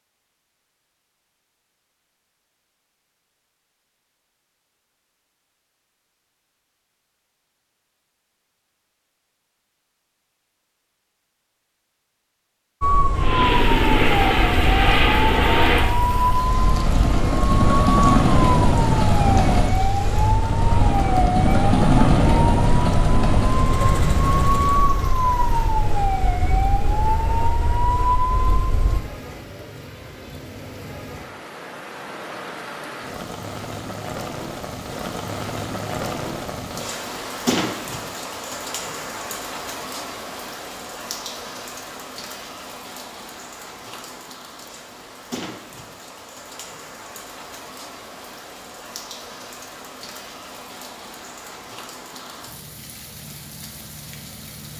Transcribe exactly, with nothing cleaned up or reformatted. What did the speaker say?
(no speech)